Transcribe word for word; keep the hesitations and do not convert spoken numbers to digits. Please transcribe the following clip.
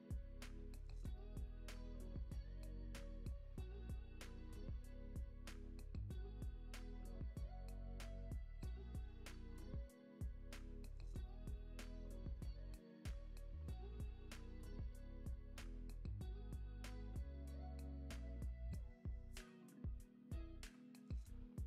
(no speech)